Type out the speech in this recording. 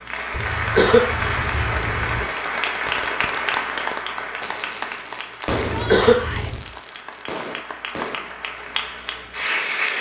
(no speech)